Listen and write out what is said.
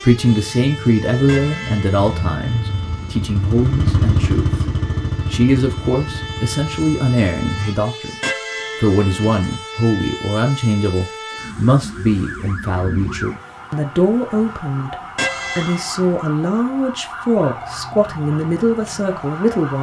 preaching the same creed everywhere and at all times, teaching holiness and truth. She is, of course, essentially unerring in her doctrine, for what is one, holy or unchangeable, must be infallibly true. The door opened, and he saw a large frog squatting in the middle of a circle of little ones.